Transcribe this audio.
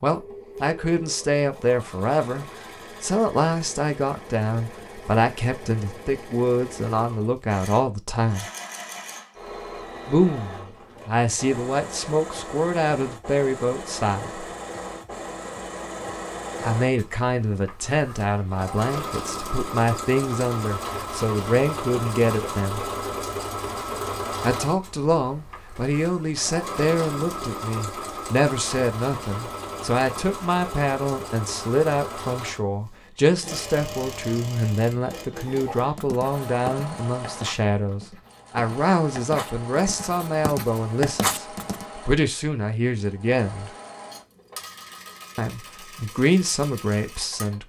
Well, I couldn't stay up there forever, so at last I got down, but I kept in the thick woods and on the lookout all the time. Boom! I see the white smoke squirt out of the ferry boat side. I made a kind of a tent out of my blankets to put my things under so the rain couldn't get at them. I talked along, but he only sat there and looked at me, never said nothing, so I took my paddle and slid out from shore, just a step or two, and then let the canoe drop along down amongst the shadows. I rouses up and rests on my elbow and listens. Pretty soon I hears it again. And green summer grapes and